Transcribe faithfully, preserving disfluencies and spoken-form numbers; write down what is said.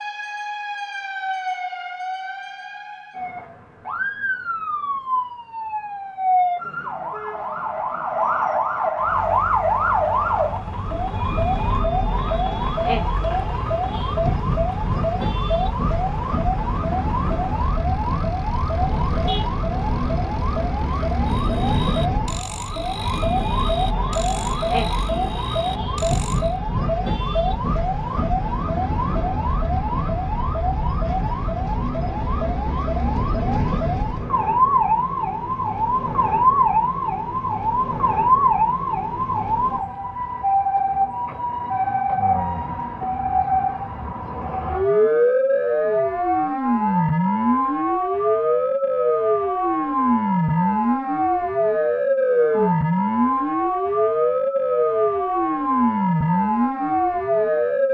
(no speech)